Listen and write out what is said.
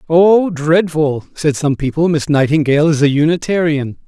"Oh, dreadful," said some people. "Miss Nightingale is a Unitarian."